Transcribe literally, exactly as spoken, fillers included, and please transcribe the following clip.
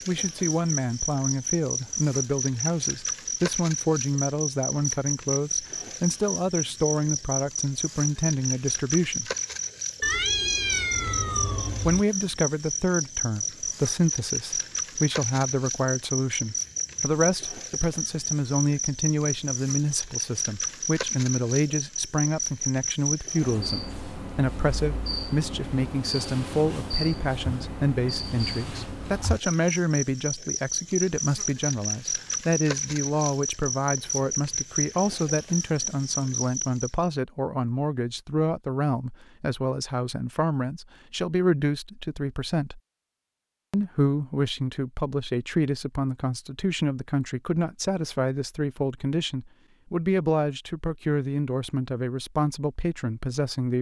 We should see one man plowing a field, another building houses, this one forging metals, that one cutting clothes, and still others storing the products and superintending their distribution. When we have discovered the third term, the synthesis, we shall have the required solution. For the rest, the present system is only a continuation of the municipal system, which, in the Middle Ages, sprang up in connection with feudalism, an oppressive, mischief-making system full of petty passions and base intrigues. That such a measure may be justly executed, it must be generalized. That is, the law which provides for it must decree also that interest on sums lent on deposit or on mortgage throughout the realm, as well as house and farm rents, shall be reduced to three per cent. Who, wishing to publish a treatise upon the constitution of the country, could not satisfy this threefold condition, would be obliged to procure the endorsement of a responsible patron possessing the